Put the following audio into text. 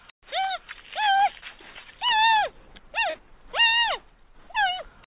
(no speech)